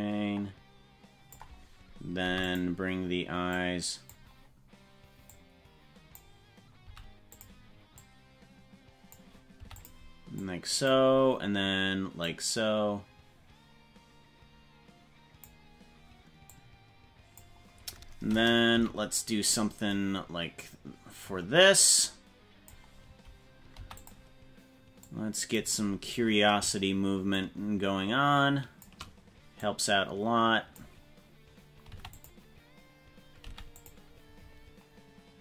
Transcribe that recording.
Then bring the eyes like so, and then like so. And then let's do something like for this. Let's get some curiosity movement going on. Helps out a lot.